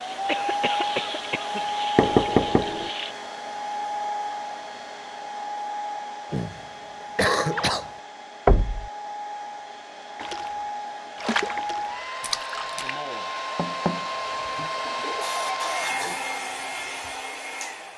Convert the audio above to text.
(no speech)